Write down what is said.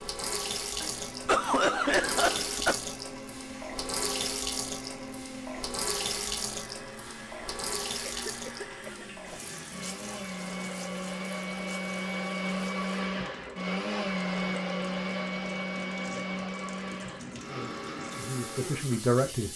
Sufficiently directed.